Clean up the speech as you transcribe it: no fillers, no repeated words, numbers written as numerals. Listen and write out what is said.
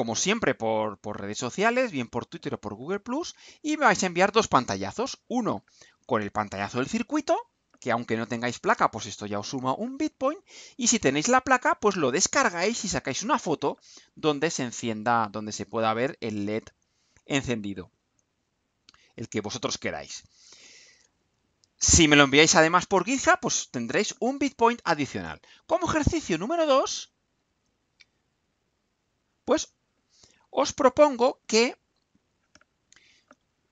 como siempre, por redes sociales, bien por Twitter o por Google+, y me vais a enviar 2 pantallazos. Uno con el pantallazo del circuito, que aunque no tengáis placa, pues esto ya os suma un bitpoint, y si tenéis la placa, pues lo descargáis y sacáis una foto donde se encienda, donde se pueda ver el LED encendido, el que vosotros queráis. Si me lo enviáis además por GitHub, pues tendréis un bitpoint adicional. Como ejercicio número 2, pues os propongo que